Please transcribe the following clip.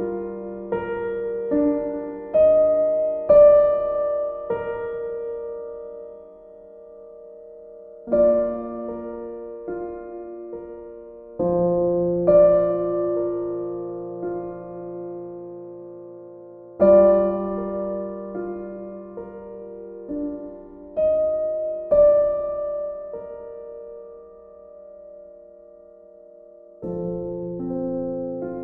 (no speech)